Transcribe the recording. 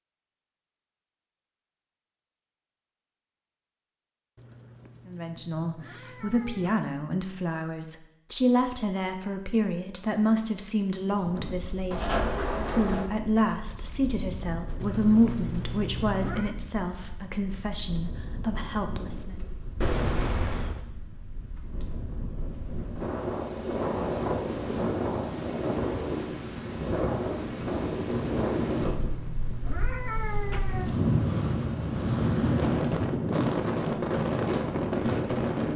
Conventional, with a piano and flowers. She left her there for a period that must have seemed long to this lady, who at last seated herself with a movement which was in itself a confession of helplessness.